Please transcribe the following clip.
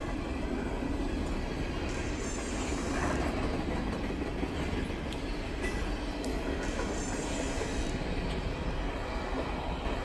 (no speech)